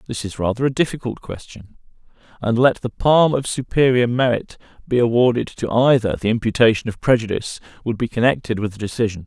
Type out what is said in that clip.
This is rather a difficult question. And let the palm of superior merit be awarded to either, the imputation of prejudice would be connected with the decision.